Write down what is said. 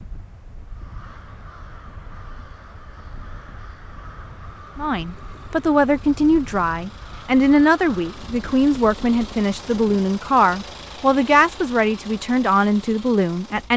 9. But the weather continued dry, and in another week the Queen's workmen had finished the balloon and car, while the gas was ready to be turned on into the balloon at